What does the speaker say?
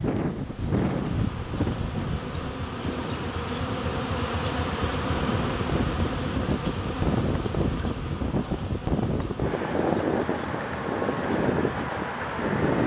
(no speech)